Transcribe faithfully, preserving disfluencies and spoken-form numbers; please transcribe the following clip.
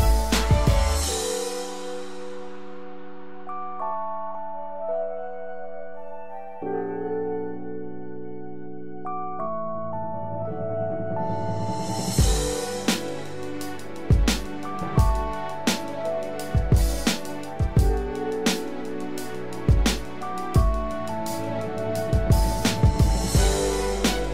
(no speech)